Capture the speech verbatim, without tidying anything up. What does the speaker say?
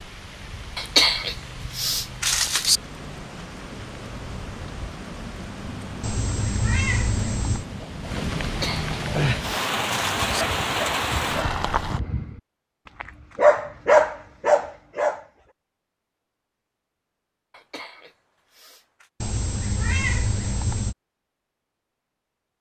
(no speech)